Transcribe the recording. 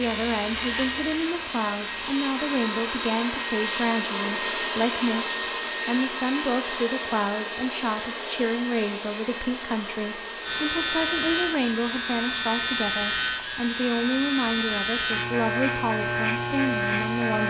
the other end had been hidden in the clouds, and now the rainbow began to fade gradually, like mist, and the sun broke through the clouds and shot its cheering rays over the pink country, until presently the rainbow had vanished altogether, and the only reminder of it was the lovely Polychrome standing among the wonderful